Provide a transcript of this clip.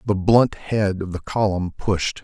The blunt head of the column pushed.